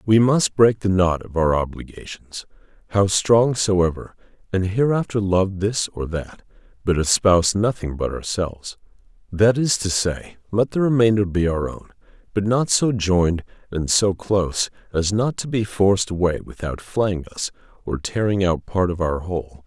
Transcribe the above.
We must break the knot of our obligations, how strong soever, and hereafter love this or that, but espouse nothing but ourselves. That is to say, let the remainder be our own, but not so joined and so close as not to be forced away without flaying us or tearing out part of our whole.